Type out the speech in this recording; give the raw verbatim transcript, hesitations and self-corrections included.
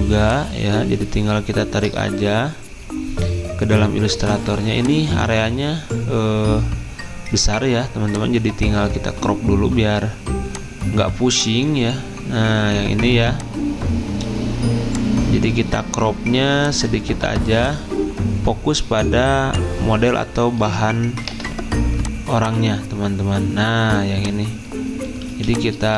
juga ya, jadi tinggal kita tarik aja ke dalam ilustratornya. Ini areanya eh, besar ya teman-teman, jadi tinggal kita crop dulu biar nggak pusing ya. Nah yang ini ya, jadi kita cropnya sedikit aja, fokus pada model atau bahan orangnya teman-teman. Nah yang ini, jadi kita